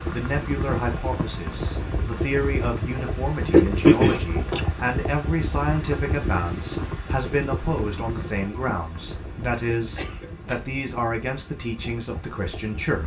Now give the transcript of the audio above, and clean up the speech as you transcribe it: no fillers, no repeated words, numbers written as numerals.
the nebular hypothesis, the theory of uniformity in geology, and every scientific advance has been opposed on the same grounds. That is, that these are against the teachings of the Christian Church.